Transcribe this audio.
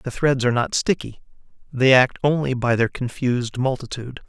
The threads are not sticky. They act only by their confused multitude.